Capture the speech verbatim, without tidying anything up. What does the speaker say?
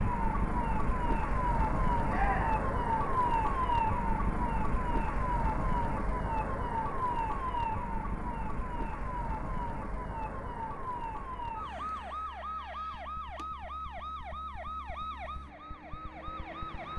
(no speech)